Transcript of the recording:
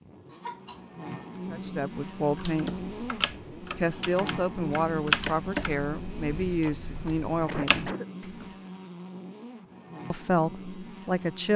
Touched up with coal paint. Castile soap and water with proper care may be used to clean oil painting. Felt like a chill.